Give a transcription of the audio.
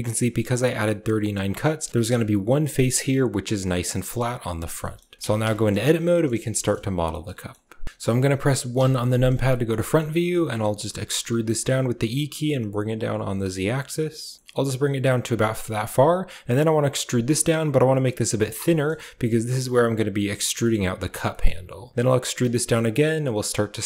You can see because I added 39 cuts, there's going to be one face here, which is nice and flat on the front. So I'll now go into edit mode and we can start to model the cup. So I'm going to press 1 on the numpad to go to front view, and I'll just extrude this down with the E key and bring it down on the Z axis. I'll just bring it down to about that far, and then I want to extrude this down, but I want to make this a bit thinner because this is where I'm going to be extruding out the cup handle. Then I'll extrude this down again, and we'll start to